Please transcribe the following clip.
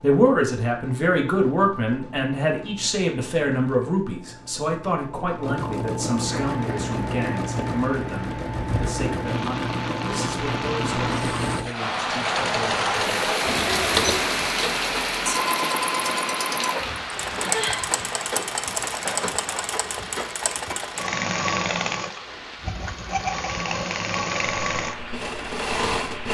They were, as it happened, very good workmen, and had each saved a fair number of rupees, so I thought it quite likely that some scoundrels from the gangs had murdered them for the sake of their money. This is what those